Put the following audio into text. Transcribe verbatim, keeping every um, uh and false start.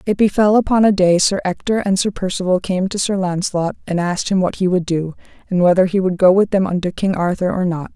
It befell upon a day Sir Ector and Sir Percival came to Sir Launcelot, and asked him what he would do, and whether he would go with them unto King Arthur or not.